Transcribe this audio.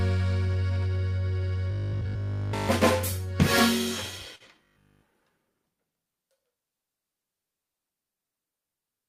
(no speech)